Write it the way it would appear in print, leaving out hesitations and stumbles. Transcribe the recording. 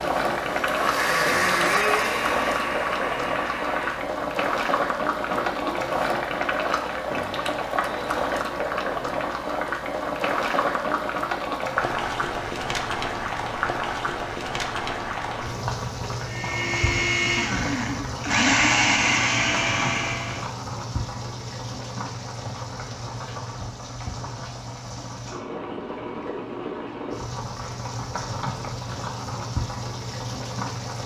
(no speech)